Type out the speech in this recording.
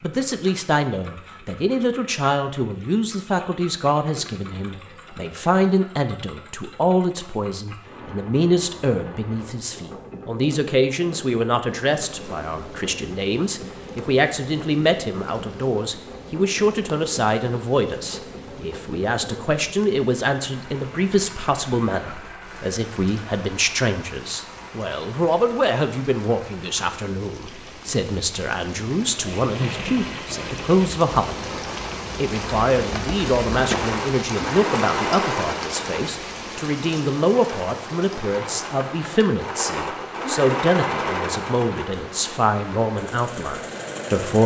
But this at least I know, that any little child who will use the faculties God has given him, may find an antidote to all its poison in the meanest herb beneath his feet. On these occasions we were not addressed by our Christian names. If we accidentally met him out of doors, he was sure to turn aside and avoid us. If we asked a question, it was answered in the briefest possible manner, as if we had been strangers. "Well, Robert, where have you been walking this afternoon?" said Mr. Andrews to one of his pupils at the close of a holiday. It required, indeed, all the masculine energy of milk about the upper part of his face to redeem the lower part from an appearance of effeminacy, so delicately was it molded in its fine Norman outline.